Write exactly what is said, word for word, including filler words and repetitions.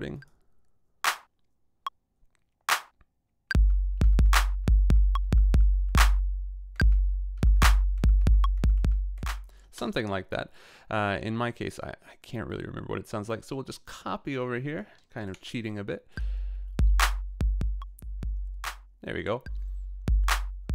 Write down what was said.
Bing. Something like that. Uh, in my case, I, I can't really remember what it sounds like, so we'll just copy over here, kind of cheating a bit. There we go.